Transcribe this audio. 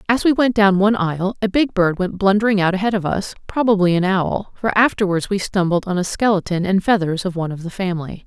As we went down one aisle, a big bird went blundering out ahead of us, probably an owl, for afterwards we stumbled on a skeleton and feathers of one of the family.